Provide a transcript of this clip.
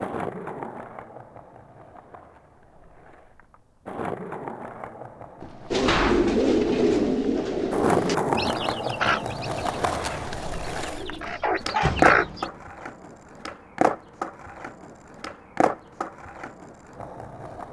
(no speech)